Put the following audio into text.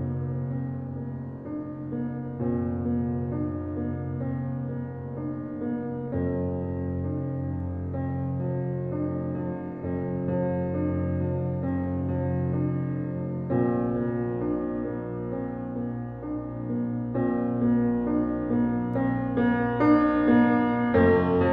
(no speech)